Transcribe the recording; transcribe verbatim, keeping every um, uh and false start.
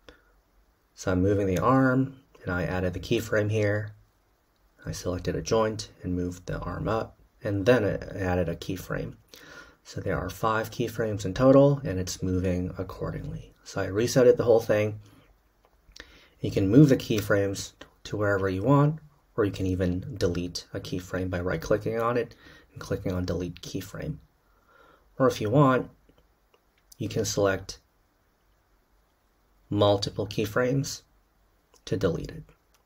So I'm moving the arm, and I added the keyframe here. I selected a joint and moved the arm up, and then it added a keyframe. So there are five keyframes in total, and it's moving accordingly. So I resetted the whole thing. You can move the keyframes to wherever you want, or you can even delete a keyframe by right-clicking on it and clicking on Delete Keyframe. Or if you want, you can select multiple keyframes to delete it.